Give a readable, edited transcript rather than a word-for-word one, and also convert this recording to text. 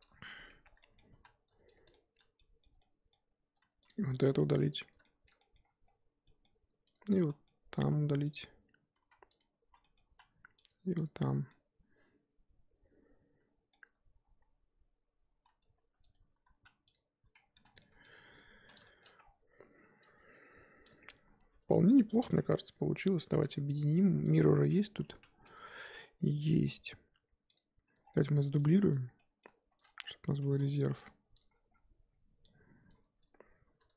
Вот это удалить. И вот там удалить. И вот там. Вполне неплохо, мне кажется, получилось. Давайте объединим. Mirror есть тут? Есть. Давайте мы сдублируем, чтобы у нас был резерв.